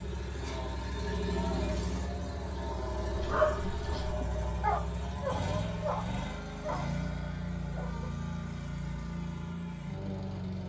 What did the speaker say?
(no speech)